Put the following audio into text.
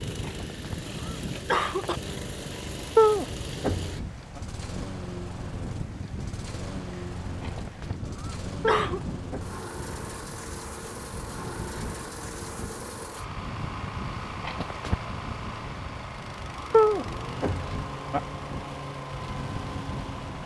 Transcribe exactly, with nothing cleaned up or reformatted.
(no speech)